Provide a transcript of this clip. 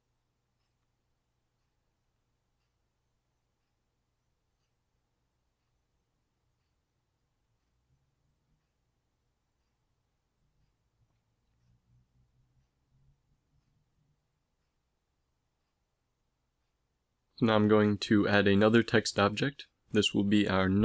Now I'm going to add another text object. This will be our